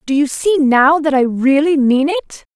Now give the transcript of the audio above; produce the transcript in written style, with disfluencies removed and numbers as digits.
Do you see now that I really mean it?